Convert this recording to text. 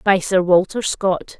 by Sir Walter Scott.